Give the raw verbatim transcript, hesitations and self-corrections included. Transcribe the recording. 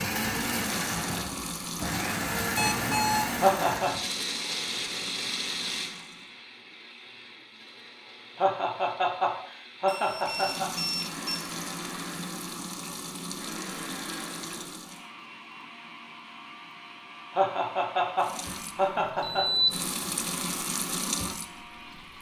(no speech)